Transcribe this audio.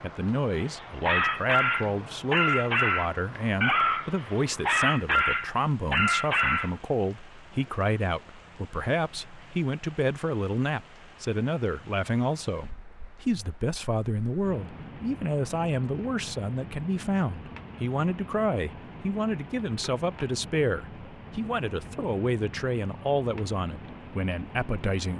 At the noise, a large crab crawled slowly out of the water and, with a voice that sounded like a trombone suffering from a cold, he cried out. Or perhaps he went to bed for a little nap, said another, laughing also. He is the best father in the world, even as I am the worst son that can be found. He wanted to cry. He wanted to give himself up to despair. He wanted to throw away the tray and all that was on it, when an appetizing